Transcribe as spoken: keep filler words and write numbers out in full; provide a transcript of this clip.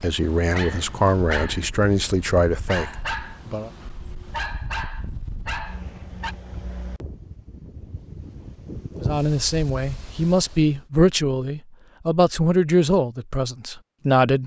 As he ran with his comrades, he strenuously tried to think. But goes on in the same way. He must be, virtually, about two hundred years old at present. Nodded.